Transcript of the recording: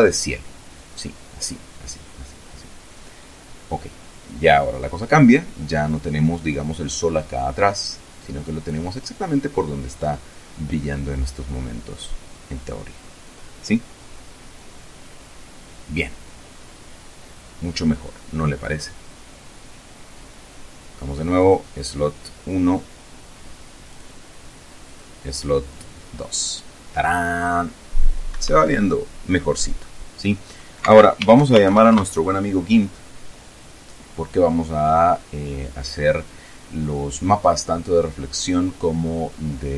de 100. Sí, así. Ok, ya ahora la cosa cambia. Ya no tenemos, digamos, el sol acá atrás, sino que lo tenemos exactamente por donde está brillando en estos momentos, en teoría. ¿Sí? Bien. Mucho mejor, ¿no le parece? Vamos de nuevo, slot 1, slot 2. ¡Tarán! Se va viendo mejorcito, ¿sí? Ahora, vamos a llamar a nuestro buen amigo GIMP, porque vamos a hacer los mapas tanto de reflexión como de